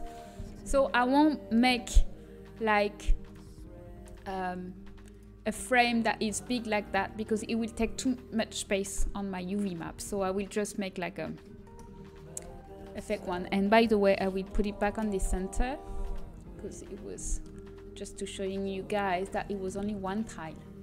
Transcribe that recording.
So I won't make like a frame that is big like that, because it will take too much space on my UV map. So I will just make like a fake one. And by the way, I will put it back on the center, because it was just to showing you guys that it was only one tile.